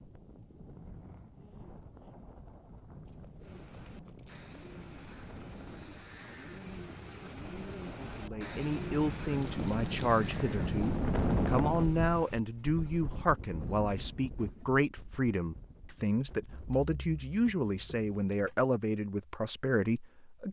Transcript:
Any ill thing to my charge hitherto, come on now, and do you hearken while I speak with great freedom. Things that multitudes usually say when they are elevated with prosperity,